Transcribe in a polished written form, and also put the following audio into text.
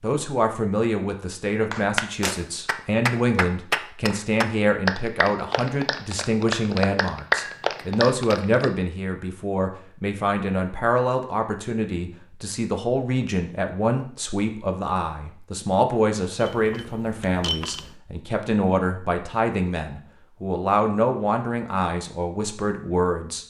Those who are familiar with the state of Massachusetts and New England can stand here and pick out 100 distinguishing landmarks. And those who have never been here before may find an unparalleled opportunity to see the whole region at one sweep of the eye. The small boys are separated from their families and kept in order by tithing men who allow no wandering eyes or whispered words.